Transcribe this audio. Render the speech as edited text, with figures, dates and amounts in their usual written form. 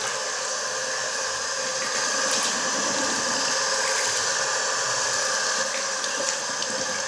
(no speech)